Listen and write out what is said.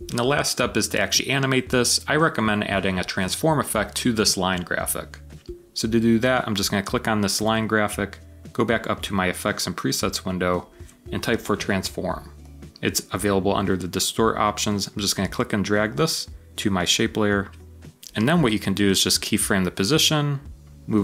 And the last step is to actually animate this. I recommend adding a transform effect to this line graphic. So to do that, I'm just going to click on this line graphic, go back up to my effects and presets window, and type for transform. It's available under the distort options. I'm just going to click and drag this to my shape layer. And then what you can do is just keyframe the position,